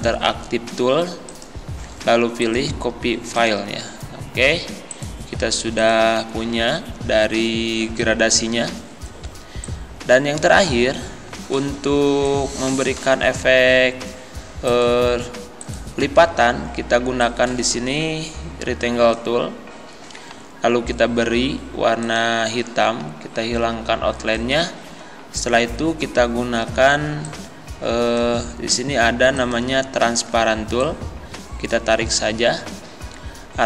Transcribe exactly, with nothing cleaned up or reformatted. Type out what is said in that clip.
interaktif tool, lalu pilih copy file ya. Oke, kita sudah punya dari gradasinya. Dan yang terakhir, untuk memberikan efek eh, lipatan, kita gunakan di sini rectangle tool. Lalu kita beri warna hitam, kita hilangkan outline-nya. Setelah itu kita gunakan eh, di sini ada namanya transparent tool. Kita tarik saja.